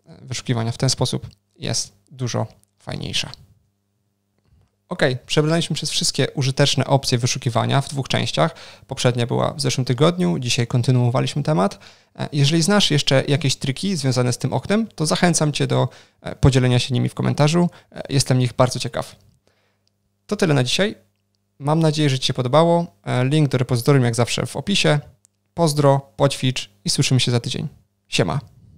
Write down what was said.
wyszukiwania w ten sposób jest dużo fajniejsza. Ok, przebraliśmy przez wszystkie użyteczne opcje wyszukiwania w 2 częściach. Poprzednia była w zeszłym tygodniu, dzisiaj kontynuowaliśmy temat. Jeżeli znasz jeszcze jakieś triki związane z tym oknem, to zachęcam Cię do podzielenia się nimi w komentarzu. Jestem ich bardzo ciekaw. To tyle na dzisiaj. Mam nadzieję, że Ci się podobało. Link do repozytorium jak zawsze w opisie. Pozdro, poćwicz i słyszymy się za tydzień. Siema.